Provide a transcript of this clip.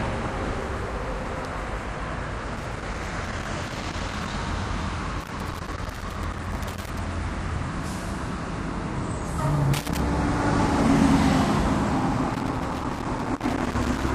(no speech)